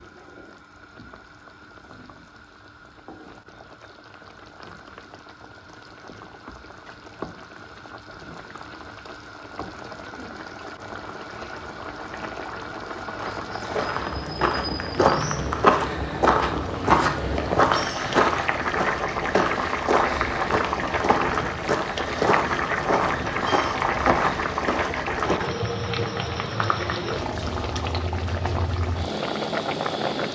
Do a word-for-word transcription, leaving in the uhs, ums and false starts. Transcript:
(no speech)